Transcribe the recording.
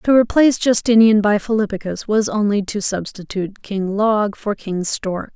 To replace Justinian by Philippicus was only to substitute King Log for King Stork.